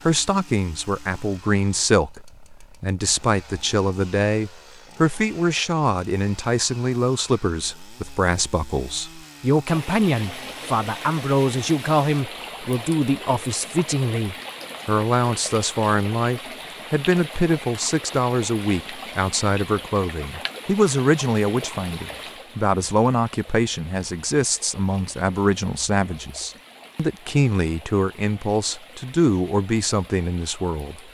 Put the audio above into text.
Her stockings were apple green silk, and despite the chill of the day, her feet were shod in enticingly low slippers with brass buckles. Your companion, Father Ambrose as you call him, will do the office fittingly. Her allowance thus far in life had been a pitiful $6 a week outside of her clothing. He was originally a witch-finder, about as low an occupation as exists amongst Aboriginal savages. That keenly to her impulse to do or be something in this world.